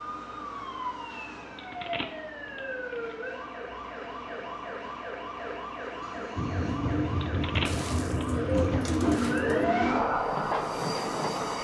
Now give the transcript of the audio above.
(no speech)